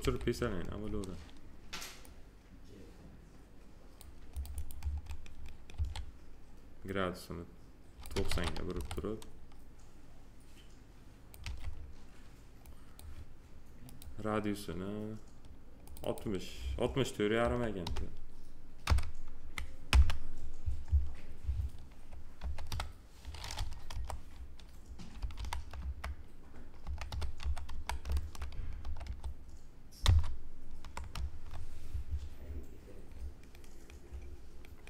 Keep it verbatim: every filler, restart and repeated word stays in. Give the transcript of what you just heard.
rupees alena allora. Gradusini to'qsonga burib turib radiusini oltmish oltmish to'rt yarim ekan.